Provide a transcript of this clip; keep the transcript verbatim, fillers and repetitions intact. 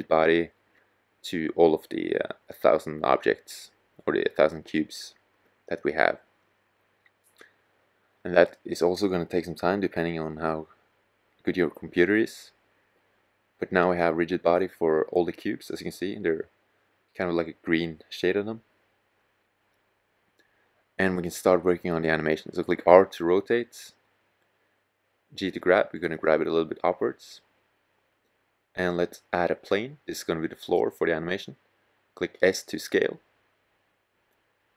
body to all of the uh, one thousand objects or the one thousand cubes that we have. And that is also going to take some time depending on how good your computer is. But now we have rigid body for all the cubes, as you can see. They're kind of like a green shade on them. And we can start working on the animation. So click R to rotate, G to grab. We're going to grab it a little bit upwards. And let's add a plane. This is going to be the floor for the animation. Click S to scale.